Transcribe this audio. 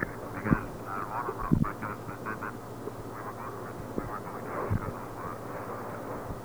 (no speech)